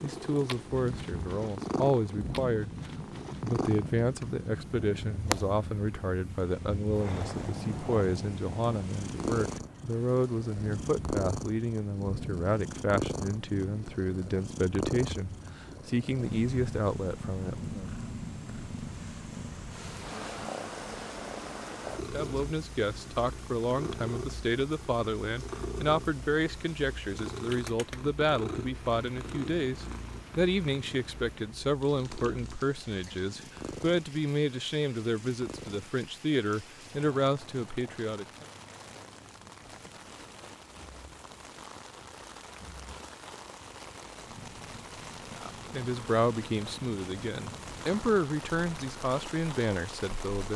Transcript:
These tools of foresters are almost always required, but the advance of the expedition was often retarded by the unwillingness of the sepoys and Johanna men to work. The road was a mere footpath leading in the most erratic fashion into and through the dense vegetation, seeking the easiest outlet from it. Pavlovna's guests talked for a long time of the state of the fatherland and offered various conjectures as to the result of the battle to be fought in a few days. That evening she expected several important personages who had to be made ashamed of their visits to the French theater and aroused to a patriotic temper. And his brow became smooth again. "Emperor returns these Austrian banners," said Philip.